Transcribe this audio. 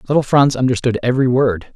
Little Franz understood every word.